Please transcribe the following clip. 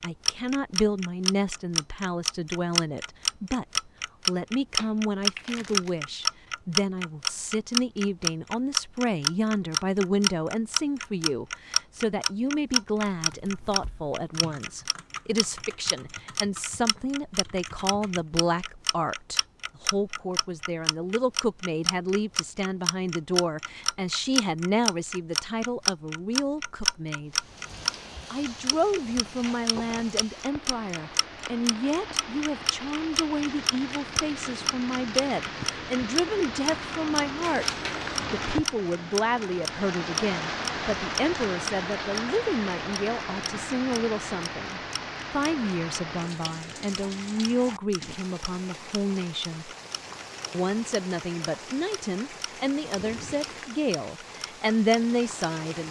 I cannot build my nest in the palace to dwell in it, but let me come when I feel the wish. Then I will sit in the evening on the spray yonder by the window and sing for you, so that you may be glad and thoughtful at once. It is fiction, and something that they call the black art. The whole court was there, and the little cookmaid had leave to stand behind the door, and she had now received the title of a real cookmaid. I drove you from my land and empire, and yet you have charmed away the evil faces from my bed, and driven death from my heart. The people would gladly have heard it again, but the emperor said that the living nightingale ought to sing a little something. 5 years had gone by, and a real grief came upon the whole nation. One said nothing but Nightin, and the other said Gale, and then they sighed and